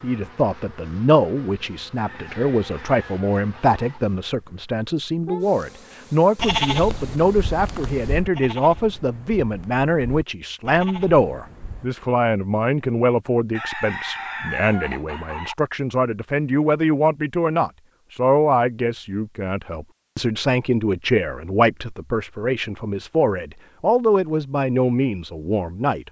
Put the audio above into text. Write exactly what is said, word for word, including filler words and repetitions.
Edith thought that the no, which he snapped at her, was a trifle more emphatic than the circumstances seemed to warrant, nor could she help but notice after he had entered his office the vehement manner in which he slammed the door. "This client of mine can well afford the expense, and anyway my instructions are to defend you whether you want me to or not, so I guess you can't help." Hansard sank into a chair and wiped the perspiration from his forehead, although it was by no means a warm night